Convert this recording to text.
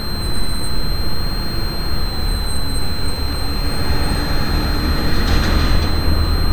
(no speech)